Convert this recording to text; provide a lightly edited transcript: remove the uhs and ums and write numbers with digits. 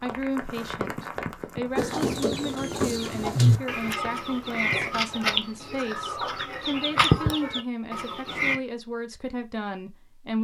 I grew impatient. A restless movement or two and a eager and exacting glance fastened on his face conveyed the feeling to him as effectually as words could have done,